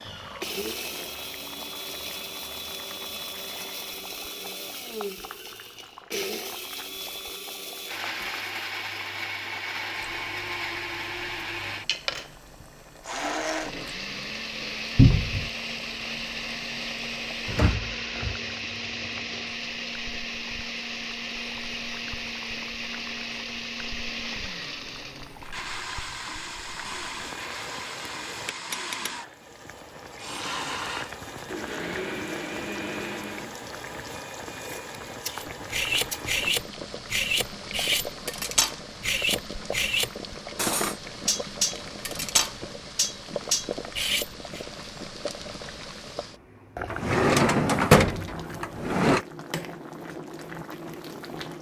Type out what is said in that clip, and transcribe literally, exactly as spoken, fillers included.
(no speech)